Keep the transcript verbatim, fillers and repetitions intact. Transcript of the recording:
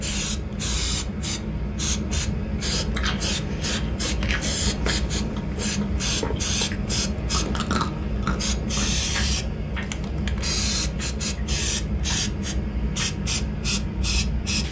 (no speech)